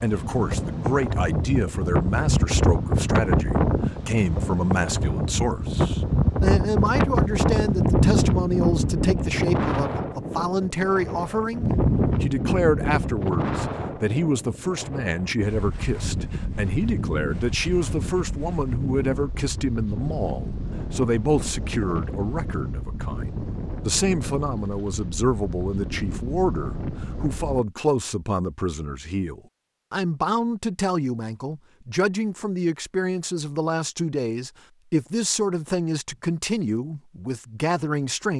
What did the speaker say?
And of course, the great idea for their masterstroke of strategy came from a masculine source. Am I to understand that the testimonials to take the shape of a voluntary offering? He declared afterwards that he was the first man she had ever kissed, and he declared that she was the first woman who had ever kissed him in the mall, so they both secured a record of a kind. The same phenomena was observable in the chief warder, who followed close upon the prisoner's heel. I'm bound to tell you, Mankell, judging from the experiences of the last 2 days, if this sort of thing is to continue with gathering strength,